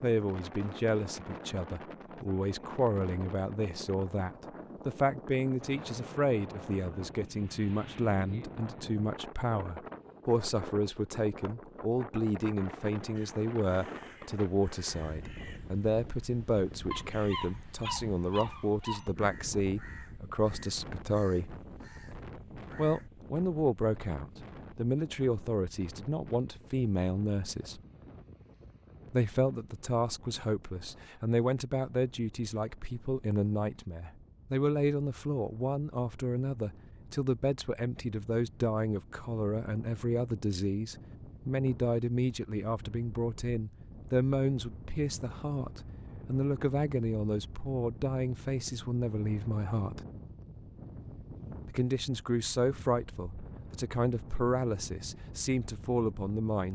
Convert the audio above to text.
They have always been jealous of each other, always quarrelling about this or that, the fact being that each is afraid of the others getting too much land and too much power. Poor sufferers were taken, all bleeding and fainting as they were, to the waterside, and there put in boats which carried them, tossing on the rough waters of the Black Sea, across to Scutari. Well, when the war broke out, the military authorities did not want female nurses. They felt that the task was hopeless, and they went about their duties like people in a nightmare. They were laid on the floor, one after another, till the beds were emptied of those dying of cholera and every other disease. Many died immediately after being brought in. Their moans would pierce the heart, and the look of agony on those poor, dying faces will never leave my heart. The conditions grew so frightful that a kind of paralysis seemed to fall upon the mind